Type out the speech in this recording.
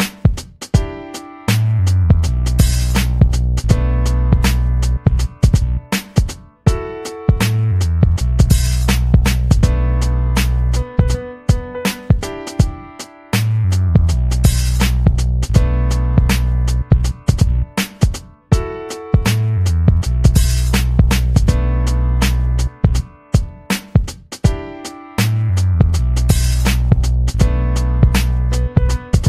(no speech)